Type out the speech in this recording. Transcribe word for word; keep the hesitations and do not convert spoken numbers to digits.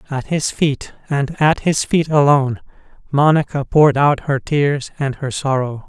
At his feet, and at his feet alone, Monica poured out her tears and her sorrow.